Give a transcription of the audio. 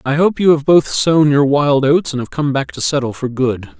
I hope you have both sown your wild oats and have come back to settle for good.